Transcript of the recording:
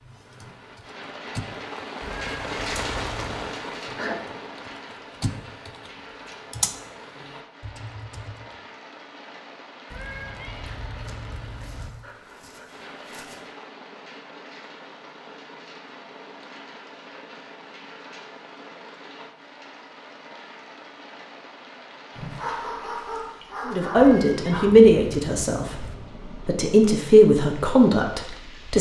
Would have owned it and humiliated herself, but to interfere with her conduct,